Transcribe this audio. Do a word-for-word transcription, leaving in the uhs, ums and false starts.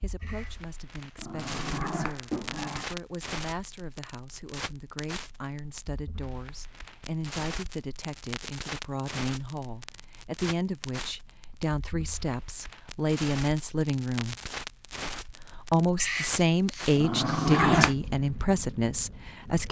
His approach must have been expected and deserved, for it was the master of the house who opened the great iron-studded doors and invited the detective into the broad main hall, at the end of which, down three steps, lay the immense living room. Almost the same aged dignity and impressiveness as